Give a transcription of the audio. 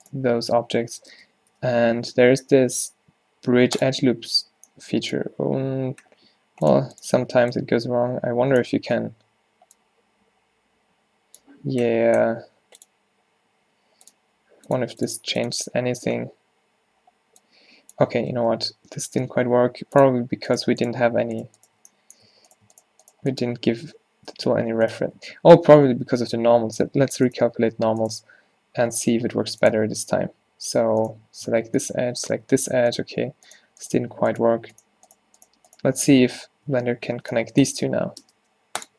those objects. And there's this bridge edge loops feature. Well, sometimes it goes wrong. I wonder if you can. Yeah. I wonder if this changes anything. Okay, you know what? This didn't quite work. Probably because we didn't have any. We didn't give the tool any reference. Oh, probably because of the normals. Let's recalculate normals and see if it works better this time. So select this edge. Okay, this didn't quite work. Let's see if Blender can connect these two now.